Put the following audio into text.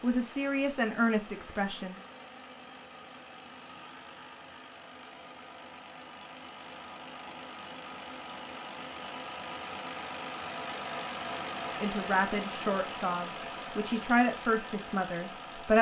with a serious and earnest expression. Into rapid, short sobs, which he tried at first to smother,